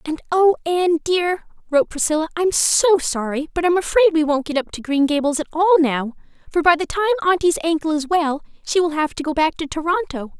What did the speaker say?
And oh, Anne, dear, wrote Priscilla, I'm so sorry, but I'm afraid we won't get up to Green Gables at all now, for by the time Auntie's ankle is well, she will have to go back to Toronto.